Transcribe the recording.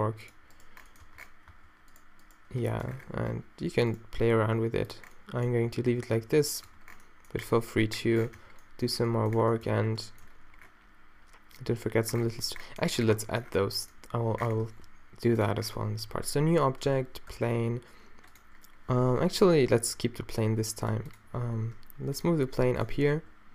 work. Yeah, and you can play around with it. I'm going to leave it like this, but feel free to do some more work, and don't forget some little actually let's add those. I will do that as well in this part. So new object, plane. Actually let's keep the plane this time. Let's move the plane up here